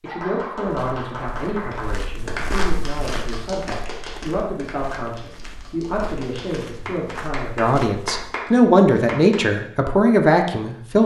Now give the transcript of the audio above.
If you go for an audience without any preparation, or previous knowledge of your subject, you ought to be self-conscious. You ought to be ashamed to steal the time of the audience. No wonder that nature, abhorring a vacuum, fills